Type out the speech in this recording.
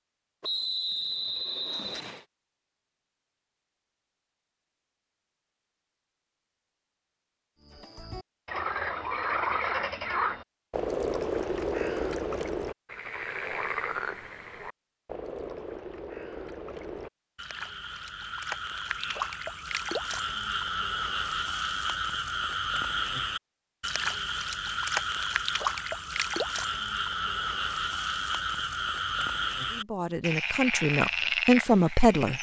Bought it in a country milk and from a peddler.